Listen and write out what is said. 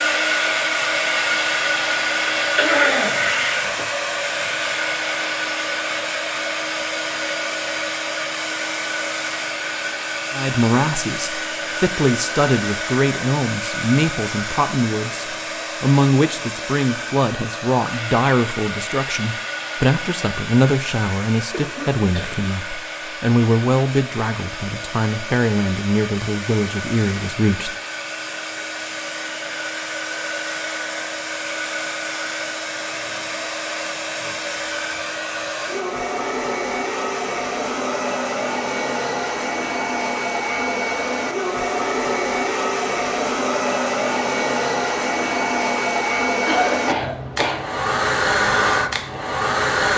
Morasses, thickly studded with great elms, maples, and cottonwoods, among which the spring flood has wrought direful destruction. But after supper another shower and a stiff headwind came up, and we were well bedraggled by the time a ferry landing near the little village of Erie was reached.